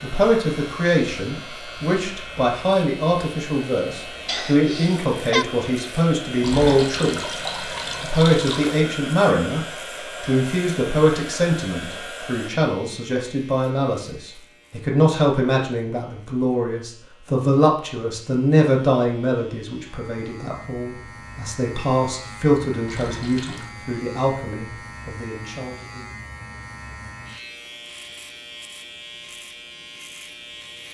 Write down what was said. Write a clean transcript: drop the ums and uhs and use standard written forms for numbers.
The poet of the creation wished by highly artificial verse to inculcate what he supposed to be moral truth. The poet of the ancient mariner to infuse the poetic sentiment through channels suggested by analysis. He could not help imagining that the glorious, the voluptuous, the never-dying melodies which pervaded that hall as they passed, filtered and transmuted through the alchemy of the enchanted.